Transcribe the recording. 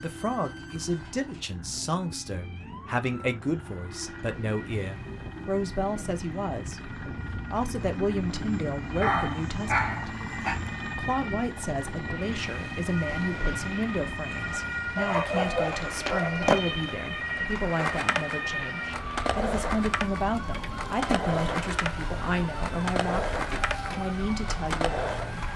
The frog is a diligent songster, having a good voice but no ear. Rosebell says he was. Also that William Tyndale wrote the New Testament. Claude White says a glacier is a man who puts in window frames. Now I can't go till spring, but they will be there. People like that never change. That is the splendid thing about them. I think the most interesting people I know are my rock people, and I mean to tell you about them.